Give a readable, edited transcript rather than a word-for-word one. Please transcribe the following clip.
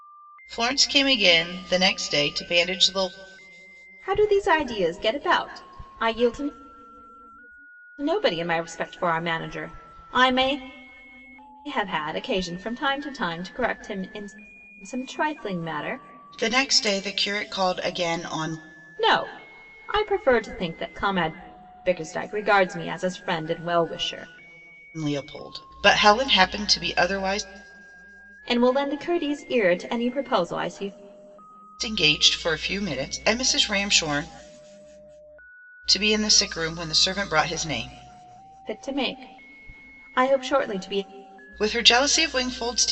Florence came again the next day to bandage the... How do these ideas get about? I yield to nobody in my respect for our manager. I may have had occasion from time to time to correct him in some trifling matter. The next day the curate called again on... No, I prefer to think that Comrade Bickersdyke regards me as his friend and well-wisher. Leopold. But Helen happened to be otherwise... and will lend a courteous ear to any proposal I see... engaged for a few minutes, and Mrs. Ramshorn to be in the sick room when the servant brought his name. Fit to make. I hope shortly to be... With her jealousy of Wingfold's